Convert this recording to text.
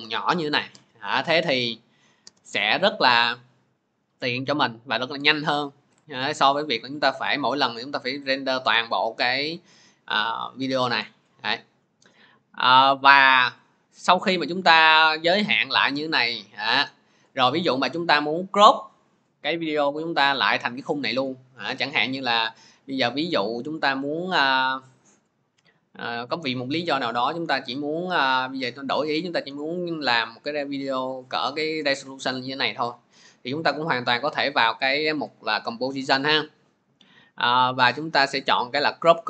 nhỏ như thế này. Thế thì sẽ rất là tiện cho mình và rất là nhanh hơn so với việc là chúng ta phải mỗi lần chúng ta phải render toàn bộ cái video này. Đấy. Và sau khi mà chúng ta giới hạn lại như thế này, rồi ví dụ mà chúng ta muốn crop cái video của chúng ta lại thành cái khung này luôn, chẳng hạn như là bây giờ ví dụ chúng ta muốn có vì một lý do nào đó chúng ta chỉ muốn bây giờ tôi đổi ý, chúng ta chỉ muốn làm một cái video cỡ cái resolution như thế này thôi, thì chúng ta cũng hoàn toàn có thể vào cái mục là composition ha, và chúng ta sẽ chọn cái là crop